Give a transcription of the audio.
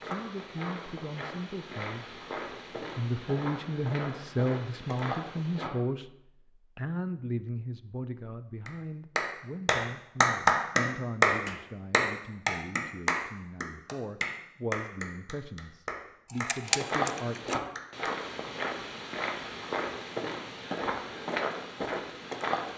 Some of the things put on simple face, and before reaching the hill itself dismounted from his horse, and leaving his bodyguard behind, went on reading Shai 1830 to 1894 was The Impressionists, the subjective art.